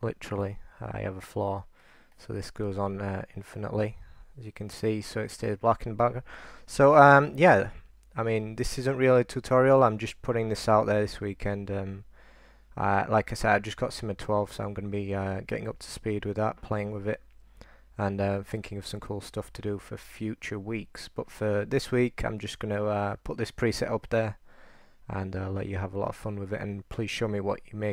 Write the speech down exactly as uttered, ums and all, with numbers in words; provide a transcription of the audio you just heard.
literally. I have a flaw, so this goes on uh, infinitely, as you can see, so it stays black in the background. So um, yeah, I mean, this isn't really a tutorial, I'm just putting this out there this weekend. Um, uh, like I said, I just got Cinema twelve, so I'm going to be uh, getting up to speed with that, playing with it, and uh, thinking of some cool stuff to do for future weeks. But for this week, I'm just going to uh, put this preset up there and uh, let you have a lot of fun with it, and please show me what you make.